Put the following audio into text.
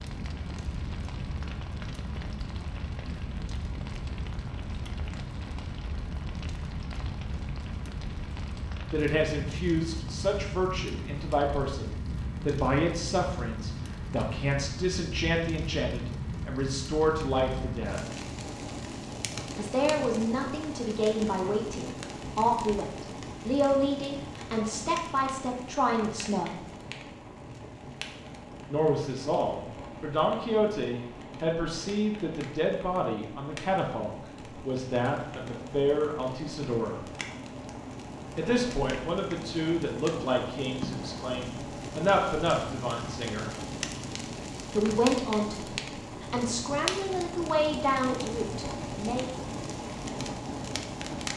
That it has infused such virtue into thy person, that by its sufferings thou canst disenchant the enchanted and restore to life the dead. As there was nothing to be gained by waiting, off we went, Leo leading and step by step trying the snow. Nor was this all, for Don Quixote had perceived that the dead body on the catafalque was that of the fair Altisidora. At this point, one of the two that looked like kings exclaimed, "Enough, enough, divine singer." So we went on to it, and scrambling a little way down the route,